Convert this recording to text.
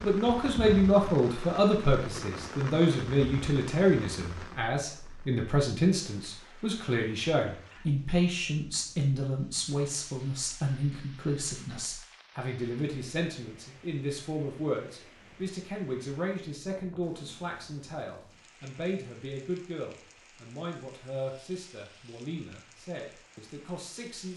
But knockers may be muffled for other purposes than those of mere utilitarianism, as, in the present instance, was clearly shown. Impatience, indolence, wastefulness and inconclusiveness. Having delivered his sentiment in this form of words, Mr. Kenwigs arranged his second daughter's flaxen tail and bade her be a good girl and mind what her sister, Morlena, said, was that cost 6